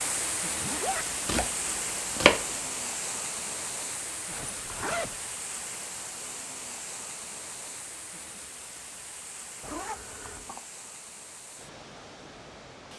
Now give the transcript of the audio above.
(no speech)